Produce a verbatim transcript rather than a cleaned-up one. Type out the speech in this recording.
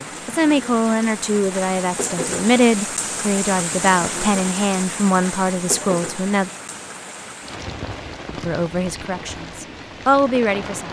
A semicolon or two that I have accidentally omitted, clearly dotted about, pen in hand from one part of the scroll to another over his corrections. All will be ready for some.